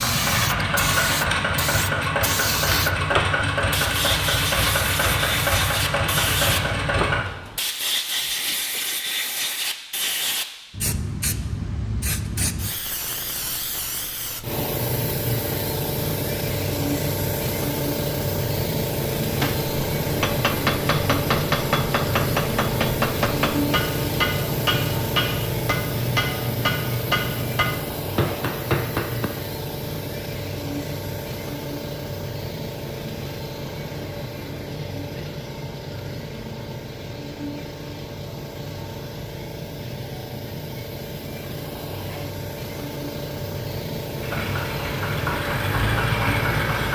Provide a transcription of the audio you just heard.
(no speech)